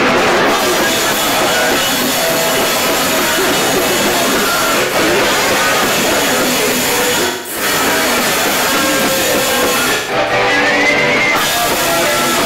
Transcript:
(no speech)